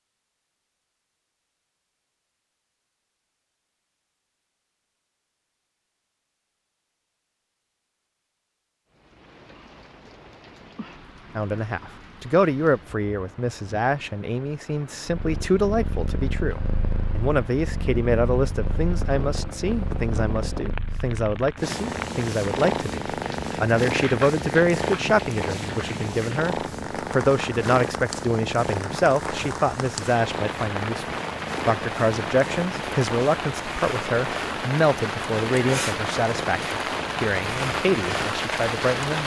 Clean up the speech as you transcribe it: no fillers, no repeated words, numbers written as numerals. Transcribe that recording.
Pound and a half. To go to Europe for a year with Mrs. Ashe and Amy seemed simply too delightful to be true. In one of these, Katie made out a list of things I must see, things I must do, things I would like to see, things I would like to do. Another she devoted to various good shopping adventures which had been given her, for though she did not expect to do any shopping herself, she thought Mrs. Ashe might find them useful. Dr. Carr's objections, his reluctance to part with her, melted before the radiance of her satisfaction, hearing, and Katie, as she tried to brighten them,